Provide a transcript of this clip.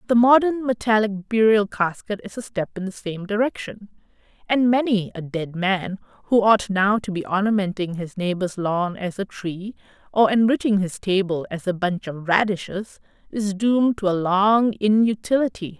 The modern metallic burial casket is a step in the same direction, and many a dead man who ought now to be ornamenting his neighbor's lawn as a tree or enriching his table as a bunch of radishes is doomed to a long inutility